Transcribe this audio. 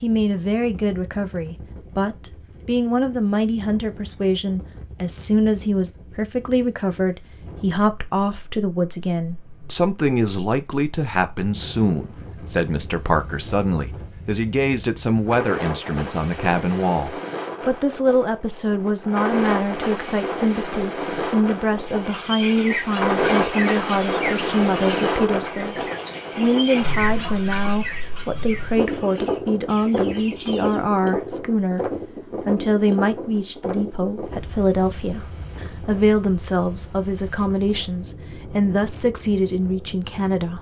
He made a very good recovery, but, being one of the mighty hunter persuasion, as soon as he was perfectly recovered, he hopped off to the woods again. "Something is likely to happen soon," said Mr. Parker suddenly, as he gazed at some weather instruments on the cabin wall. But this little episode was not a matter to excite sympathy in the breasts of the highly refined and tender-hearted Christian mothers of Petersburg. Wind and tide were now what they prayed for to speed on the UGRR schooner until they might reach the depot at Philadelphia, avail themselves of his accommodations, and thus succeeded in reaching Canada.